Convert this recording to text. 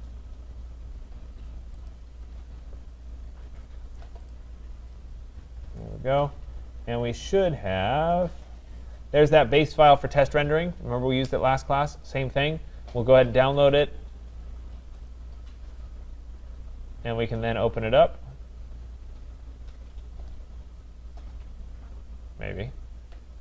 There we go. And we should have, there's that base file for test rendering. Remember we used it last class? Same thing. We'll go ahead and download it. And we can then open it up. Maybe.